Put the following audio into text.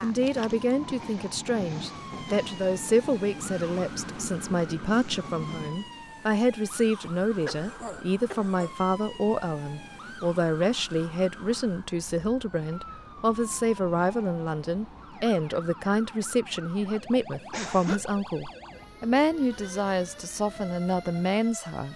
Indeed, I began to think it strange that though several weeks had elapsed since my departure from home, I had received no letter either from my father or Owen, although Rashleigh had written to Sir Hildebrand of his safe arrival in London and of the kind reception he had met with from his uncle. A man who desires to soften another man's heart